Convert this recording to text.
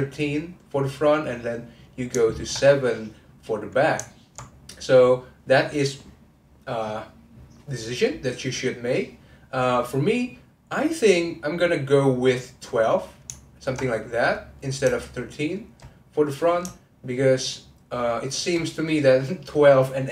13 for the front, and then you go to 7 for the back. So that is a decision that you should make. For me, I think I'm gonna go with 12, something like that, instead of 13 for the front, because it seems to me that 12 and